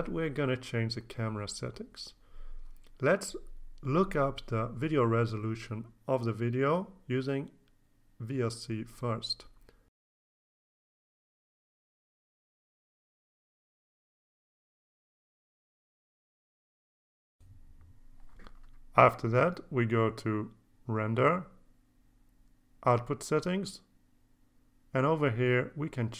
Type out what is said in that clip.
we're gonna change the camera settings. Let's look up the video resolution of the video using VLC first. After that, we go to Render, Output Settings, and over here we can